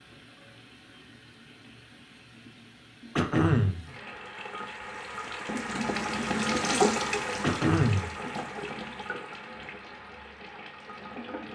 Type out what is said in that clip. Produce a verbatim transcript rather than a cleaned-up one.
(no speech)